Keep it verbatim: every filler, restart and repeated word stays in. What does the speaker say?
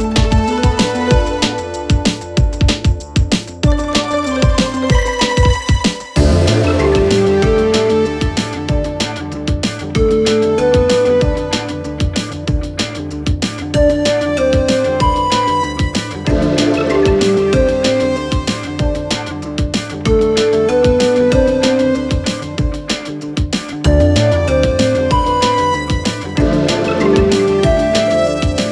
(no speech)